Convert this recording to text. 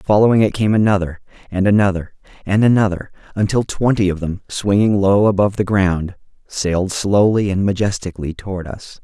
Following it came another, and another, and another, until 20 of them, swinging low above the ground, sailed slowly and majestically toward us.